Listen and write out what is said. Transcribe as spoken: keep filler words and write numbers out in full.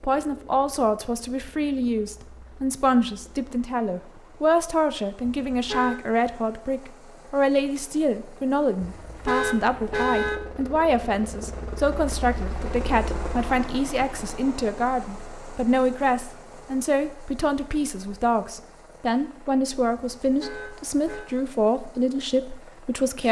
Poison of all sorts was to be freely used, and sponges dipped in tallow. Worse torture than giving a shark a red-hot brick, or a lady steel crinoline fastened up with hide, and wire fences so constructed that the cat might find easy access into a garden, but no egress, and so be torn to pieces with dogs. Then, when his work was finished, the smith drew forth a little ship, which was carried